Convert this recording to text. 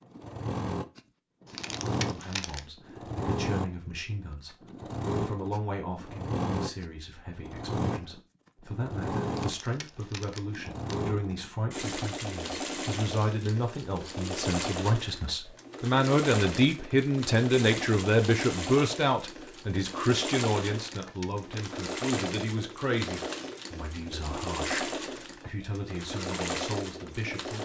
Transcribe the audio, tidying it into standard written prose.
Hand bombs and the churning of machine guns. From a long way off came a long series of heavy explosions. For that matter, the strength of the revolution during these frightful 20 years has resided in nothing else than the sense of righteousness. The manhood and the deep, hidden, tender nature of their bishop burst out, and his Christian audience that loved him concluded that he was crazy. My views are harsh. Futility is so rubbing souls, the bishop thought